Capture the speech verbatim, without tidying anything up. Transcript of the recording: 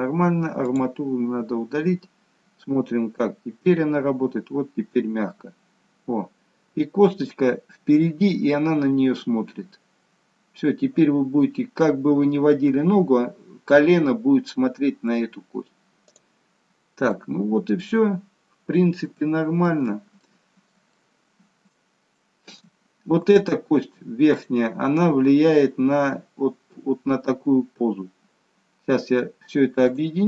Нормально, арматуру надо удалить. Смотрим, как теперь она работает. Вот теперь мягко. О. И косточка впереди, и она на нее смотрит. Все, теперь вы будете, как бы вы ни водили ногу, колено будет смотреть на эту кость. Так, ну вот и все. В принципе, нормально. Вот эта кость верхняя, она влияет на вот, вот на такую позу. Сейчас я все это объединю.